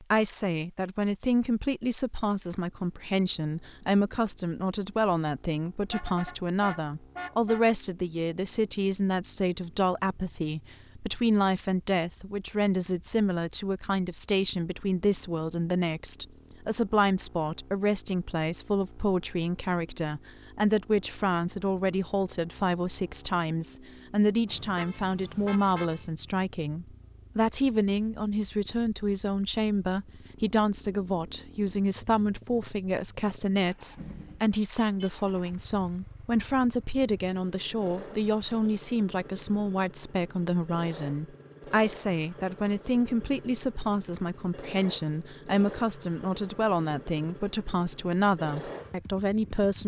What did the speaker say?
I say that when a thing completely surpasses my comprehension, I am accustomed not to dwell on that thing, but to pass to another. All the rest of the year the city is in that state of dull apathy, between life and death, which renders it similar to a kind of station between this world and the next, a sublime spot, a resting place full of poetry and character, and at which France had already halted 5 or 6 times, and that each time found it more marvellous and striking. That evening, on his return to his own chamber, he danced a gavotte, using his thumb and forefinger as castanets, and he sang the following song. When France appeared again on the shore, the yacht only seemed like a small white speck on the horizon. I say that when a thing completely surpasses my comprehension, I am accustomed not to dwell on that thing, but to pass to another. Act of any person